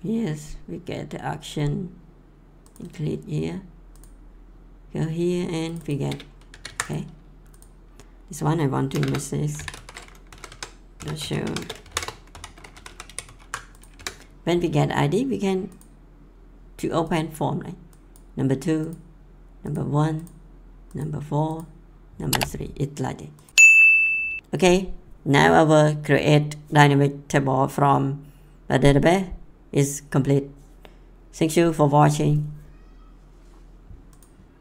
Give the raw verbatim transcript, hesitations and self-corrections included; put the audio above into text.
Yes, we get the action. And click here. Go here and we get. Okay. This one I want to message. Not sure. When we get I D, we can to open form, right? Number two, number one, number four, number three. It's like that. Okay. Now our create dynamic table from the database is complete. Thank you for watching.